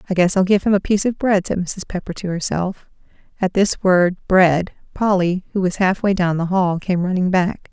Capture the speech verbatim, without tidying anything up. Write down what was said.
"I guess I'll give him a piece of bread," said Missus Pepper to herself. At this word, bread, Polly, who was halfway down the hall, came running back.